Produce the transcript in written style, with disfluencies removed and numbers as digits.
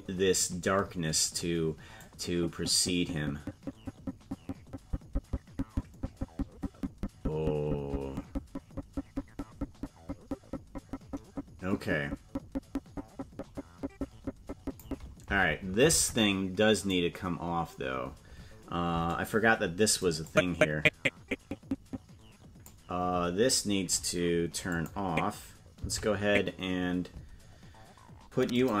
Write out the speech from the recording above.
this darkness to precede him. Oh. Okay. Alright, this thing does need to come off, though. I forgot that this was a thing here. This needs to turn off. Let's go ahead and put you on